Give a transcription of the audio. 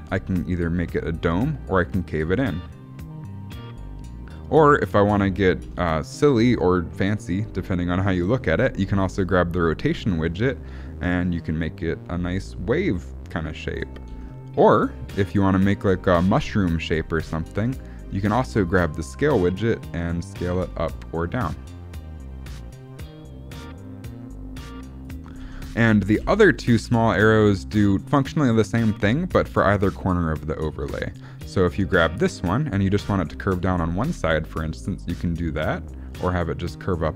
I can either make it a dome or I can cave it in. Or if I want to get silly or fancy, depending on how you look at it, you can also grab the rotation widget and you can make it a nice wave kind of shape. Or if you want to make like a mushroom shape or something, you can also grab the scale widget and scale it up or down. And the other two small arrows do functionally the same thing, but for either corner of the overlay. So if you grab this one and you just want it to curve down on one side, for instance, you can do that, or have it just curve up